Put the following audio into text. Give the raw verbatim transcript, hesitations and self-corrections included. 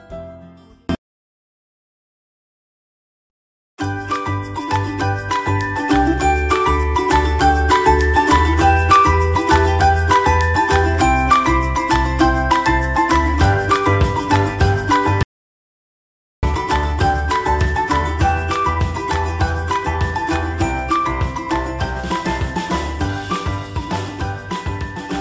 (no speech)